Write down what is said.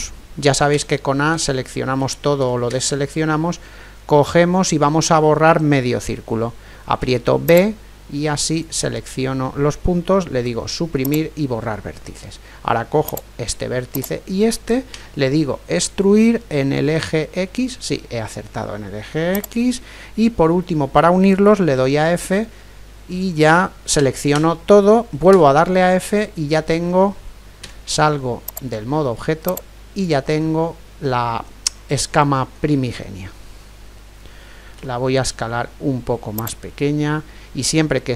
ya sabéis que con A seleccionamos todo o lo deseleccionamos, cogemos y vamos a borrar medio círculo. Aprieto B y así selecciono los puntos, le digo suprimir y borrar vértices. Ahora cojo este vértice y este, le digo extruir en el eje X, sí, he acertado en el eje X, y por último para unirlos le doy a F y ya selecciono todo, vuelvo a darle a F y ya tengo, salgo del modo objeto y ya tengo la escama primigenia. La voy a escalar un poco más pequeña y siempre que